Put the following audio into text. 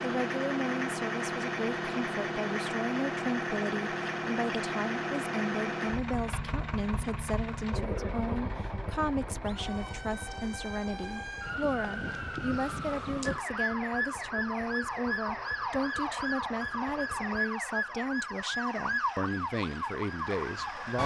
The regular morning service was a great comfort by restoring her tranquility, and by the time it was ended, Amabel's countenance had settled into its own calm expression of trust and serenity. Laura, you must get up your looks again now this turmoil is over. Don't do too much mathematics and wear yourself down to a shadow. Born in vain for 80 days.